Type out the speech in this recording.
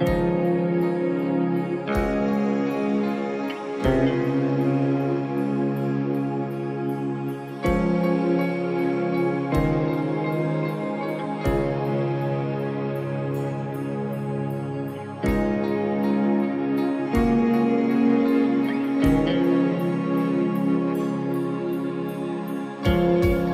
(no speech)